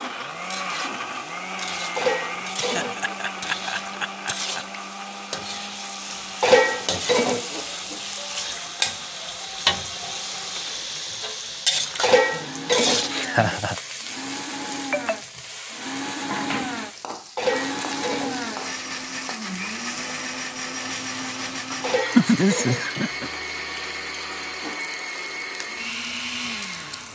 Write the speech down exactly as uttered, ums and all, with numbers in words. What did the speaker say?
This is